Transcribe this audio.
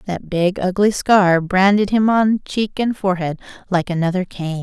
That big, ugly scar branded him on cheek and forehead like another cane.